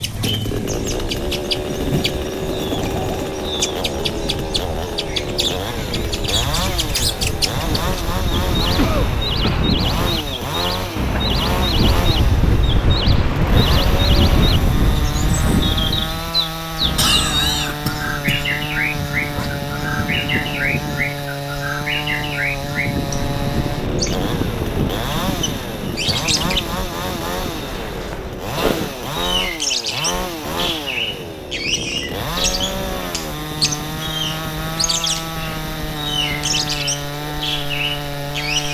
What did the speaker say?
(no speech)